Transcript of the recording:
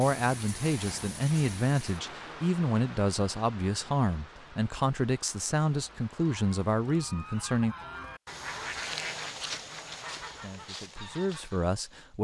more advantageous than any advantage, even when it does us obvious harm, and contradicts the soundest conclusions of our reason concerning it preserves for us